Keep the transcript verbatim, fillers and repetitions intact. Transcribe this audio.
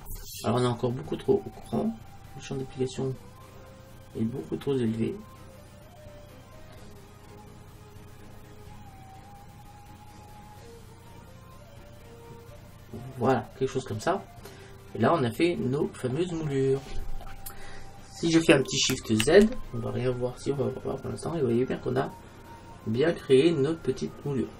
Alors on est encore beaucoup trop grand. Le champ d'application est beaucoup trop élevé. Voilà, quelque chose comme ça. Et là, on a fait nos fameuses moulures. Si je fais un petit Shift Z, on va rien voir si on va voir pour l'instant. Et vous voyez bien qu'on a bien créé notre petite moulure.